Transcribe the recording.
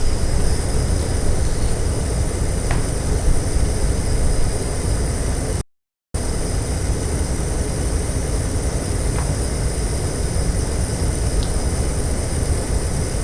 (no speech)